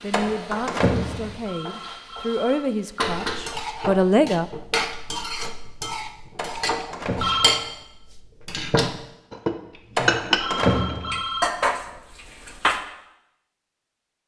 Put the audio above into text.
Then he advanced to the stockade, threw over his crutch, got a leg up,